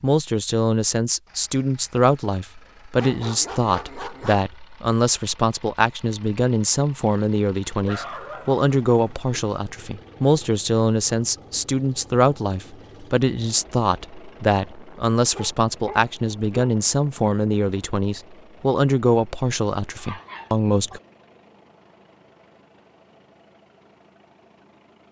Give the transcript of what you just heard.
Most are still, in a sense, students throughout life, but it is thought that, unless responsible action is begun in some form in the early 20s, will undergo a partial atrophy. Most are still, in a sense, students throughout life, but it is thought that, unless responsible action is begun in some form in the early 20s, will undergo a partial atrophy. Among most